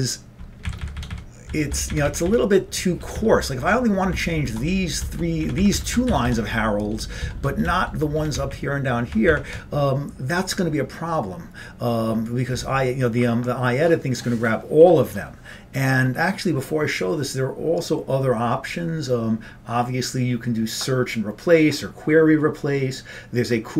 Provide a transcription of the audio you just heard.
it's a little bit too coarse. Like if I only want to change these two lines of Harold's, but not the ones up here and down here, that's going to be a problem because the iEdit thing is going to grab all of them. And actually, before I show this, there are also other options. Obviously, you can do search and replace or query replace. There's a cool